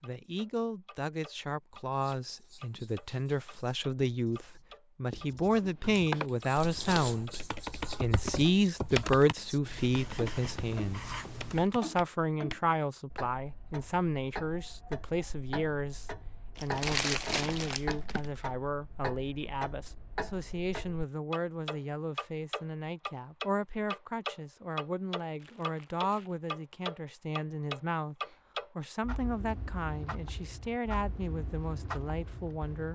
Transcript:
The eagle dug its sharp claws into the tender flesh of the youth, but he bore the pain without a sound, and seized the bird's 2 feet with his hands. Mental suffering and trials supply, in some natures, the place of years, and I will be as plain with you as if I were a lady abbess. Association with the word was a yellow face in a nightcap, or a pair of crutches, or a wooden leg, or a dog with a decanter stand in his mouth, or something of that kind, and she stared at me with the most delightful wonder.